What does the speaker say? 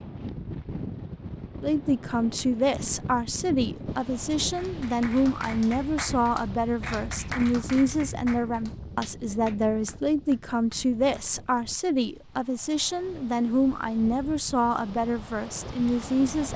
Lately come to this, our city, a physician than whom I never saw a better versed in diseases and their remedies. Is that there is lately come to this, our city, a physician than whom I never saw a better versed in diseases